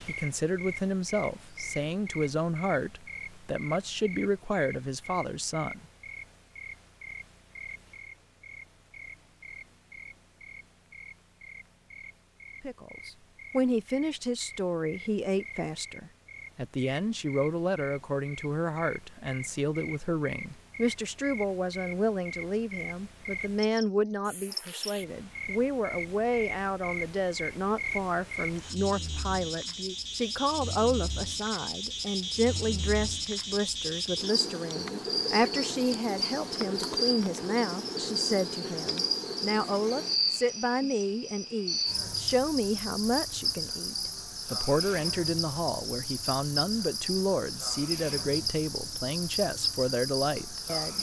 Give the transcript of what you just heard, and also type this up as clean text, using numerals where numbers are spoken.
he considered within himself, saying to his own heart that much should be required of his father's son. Pickles. When he finished his story, he ate faster. At the end, she wrote a letter according to her heart and sealed it with her ring. Mr. Struble was unwilling to leave him, but the man would not be persuaded. We were away out on the desert, not far from North Pilot Butte. She called Olaf aside and gently dressed his blisters with Listerine. After she had helped him to clean his mouth, she said to him, "Now, Olaf, sit by me and eat. Show me how much you can eat." The porter entered in the hall, where he found none but 2 lords seated at a great table, playing chess for their delight.